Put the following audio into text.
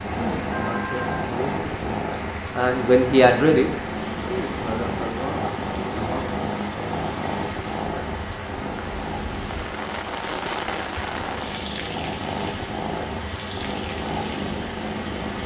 And when he had read it,